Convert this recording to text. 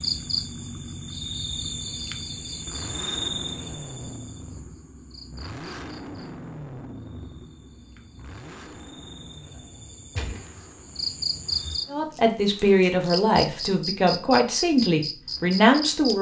At this period of her life to become quite saintly, renounced the world.